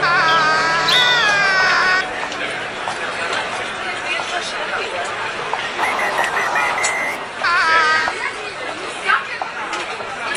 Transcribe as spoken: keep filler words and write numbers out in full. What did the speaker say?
(no speech)